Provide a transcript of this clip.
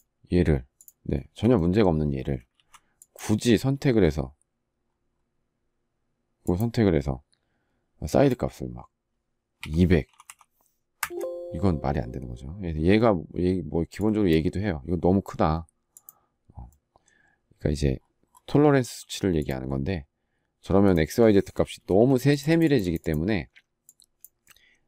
얘를, 네, 전혀 문제가 없는 얘를 굳이 선택을 해서 사이드 값을 막 200, 이건 말이 안 되는 거죠. 얘가 뭐 기본적으로 얘기도 해요. 이거 너무 크다. 그러니까 이제 톨러런스 수치를 얘기하는 건데, 저러면 XYZ 값이 너무 세밀해지기 때문에